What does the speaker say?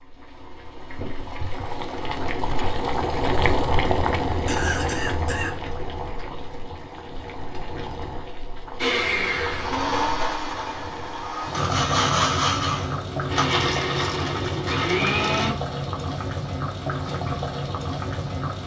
(no speech)